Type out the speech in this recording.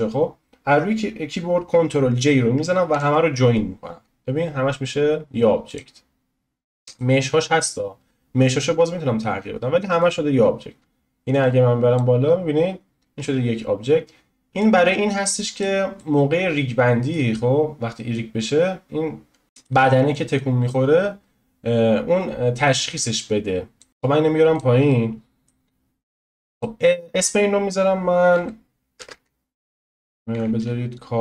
خب از روی کیبورد کنترل جی رو میزنم و همه رو جوین میکنم. ببین همش میشه یه آبجکت. مش هاش هستا، مش هاشو باز میتونم تغییر بدم ولی همه شده یه آبجکت. این اگه من برم بالا میبینید این شده یک آبجکت. این برای این هستش که موقع ریگ بندی خب وقتی ریگ بشه این بدنی که تکون میخوره اون تشخیصش بده. خب من اینو میارم پایین. خب اسم اینو میذارم من، بذارید